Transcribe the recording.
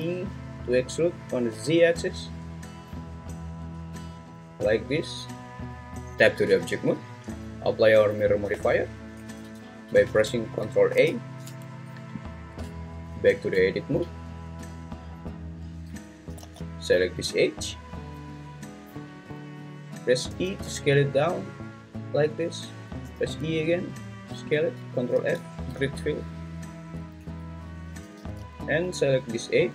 to extrude on Z axis like this. Tap to the object mode. Apply our mirror modifier by pressing Ctrl A. Back to the edit mode. Select this edge. Press E to scale it down like this. Press E again, scale it, Ctrl F, grid fill. And select this edge.